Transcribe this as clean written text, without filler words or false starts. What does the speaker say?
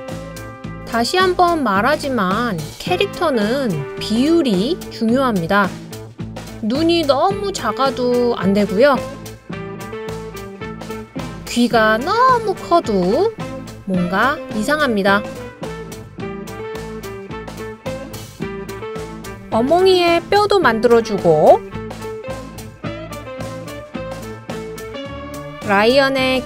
다시 한번 말하지만 캐릭터는 비율이 중요합니다. 눈이 너무 작아도 안 되고요. 귀가 너무 커도 뭔가 이상합니다. 어몽이의 뼈도 만들어주고 라이언의